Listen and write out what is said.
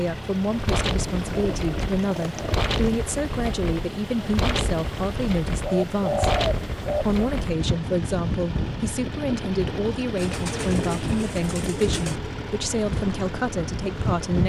up from one post of responsibility to another, doing it so gradually that even he himself hardly noticed the advance. On one occasion, for example, he superintended all the arrangements for embarking the Bengal Division, which sailed from Calcutta to take part in an